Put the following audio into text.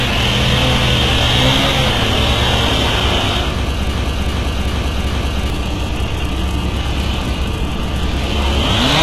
(no speech)